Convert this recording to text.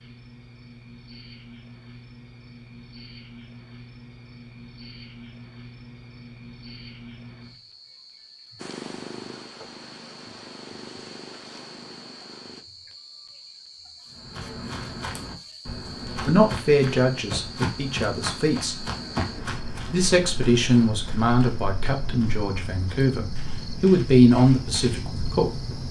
We're not fair judges of each other's feats. This expedition was commanded by Captain George Vancouver, who had been on the Pacific with Cook.